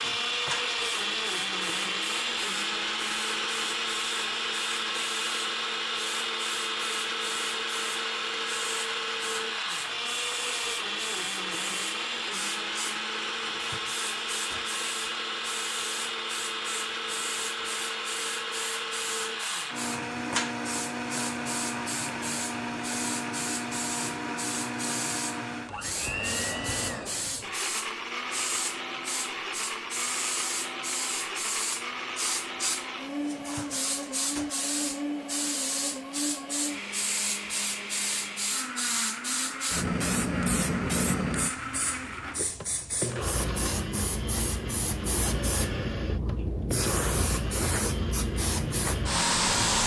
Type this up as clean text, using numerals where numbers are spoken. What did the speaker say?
(no speech)